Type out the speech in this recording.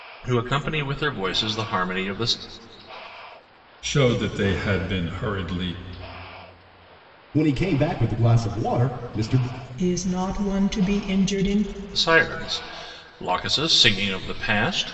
who accompany with their voices the harmony of the showed that they had been hurriedly. When he came back with a glass of water, Mr. Is not one to be injured in? The sirens. Lachesis, singing of the past.